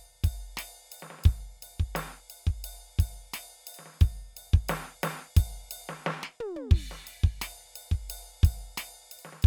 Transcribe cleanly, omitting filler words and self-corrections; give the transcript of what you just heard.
(no speech)